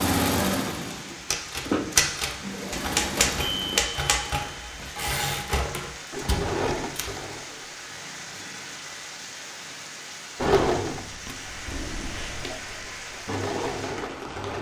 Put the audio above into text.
(no speech)